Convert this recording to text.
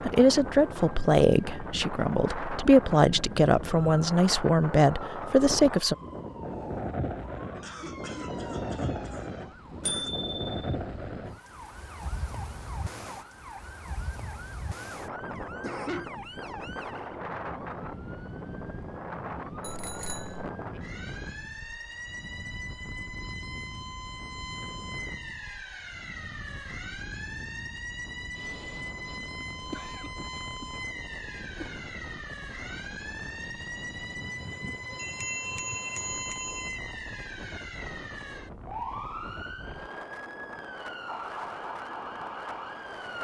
But it is a dreadful plague, she grumbled, to be obliged to get up from one's nice warm bed for the sake of some...